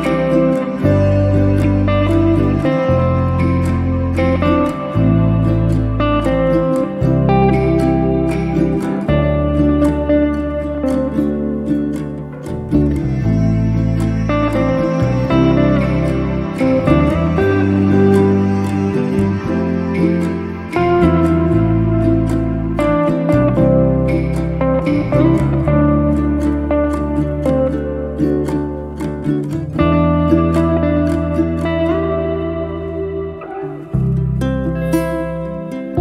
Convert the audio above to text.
(no speech)